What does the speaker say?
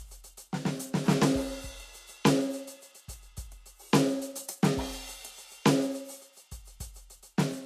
(no speech)